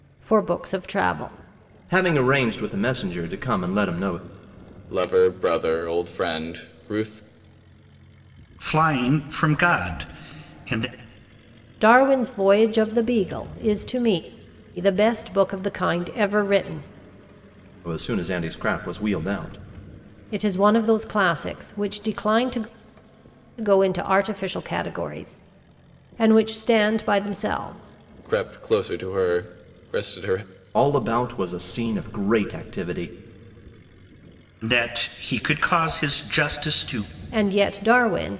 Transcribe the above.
For books of travel. Having arranged with a messenger to come and let him know it. Lover, brother, old friend, Ruth. Flying from God. Darwin's Voyage of the Beagle is, to me, the best book of the kind ever written. Well, as soon as Andy's craft was wheeled out. It is one of those classics which decline to go into artificial categories, and which stand by themselves. Crept closer to her, rested her. All about was a scene of great activity. That he could cause his justice to. And yet Darwin,